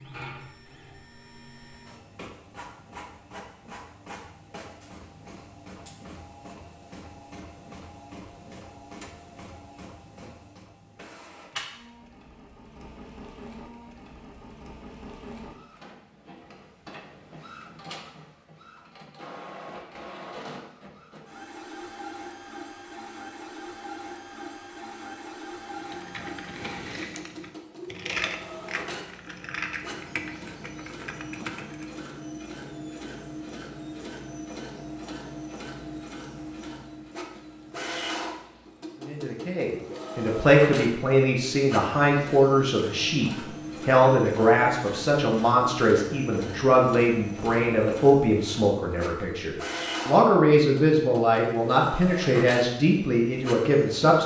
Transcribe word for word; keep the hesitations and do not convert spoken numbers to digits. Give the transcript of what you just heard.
Into the cave, and the play could be plainly seen the hindquarters of the sheep, held in the grasp of such a monster as even the drug-laden brain of an opium smoker never pictured. Longer rays of visible light will not penetrate as deeply into a given substance